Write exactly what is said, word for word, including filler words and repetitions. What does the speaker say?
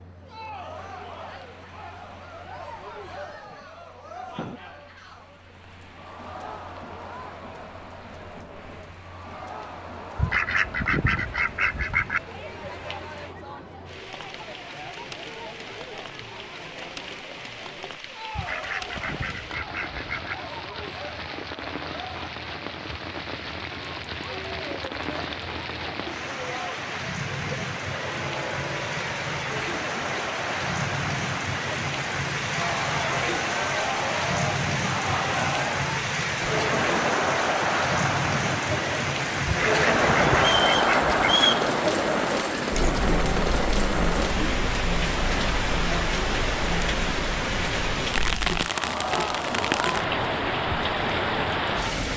(no speech)